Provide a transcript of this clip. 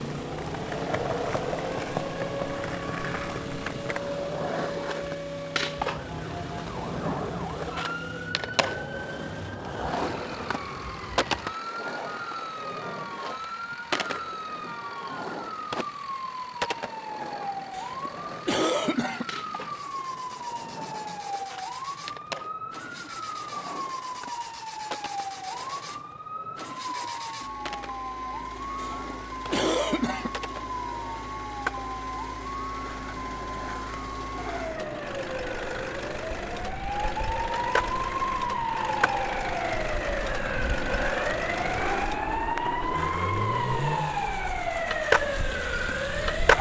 (no speech)